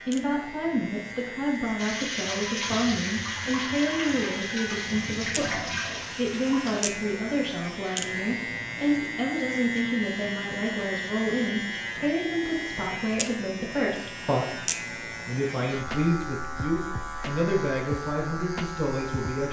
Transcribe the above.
In that climate, the cloud Brahmaputra was responding and carrying away the resistance of a foot. It then saw the 3 other shells lying near, and, evidently thinking that they might likewise roll in, carried them to the spot where it had laid the first. But when they find 3s with you, another bag of 500 pistoles will be at